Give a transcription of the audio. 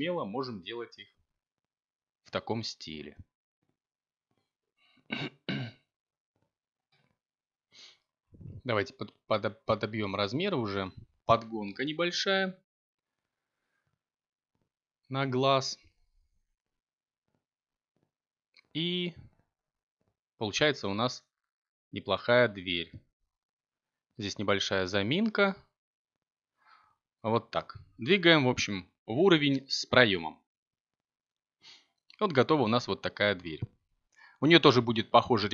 смело можем делать их в таком стиле. Давайте подобьем размеры уже. Подгонка небольшая на глаз. И получается у нас неплохая дверь. Здесь небольшая заминка. Вот так. Двигаем, в общем, в уровень с проемом. Вот готова у нас вот такая дверь. У нее тоже будет похожий